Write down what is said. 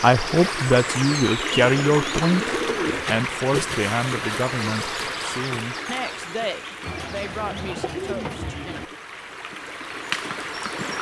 I hope that you will carry your point and force the hand of the government soon. Next day, they brought me some toast.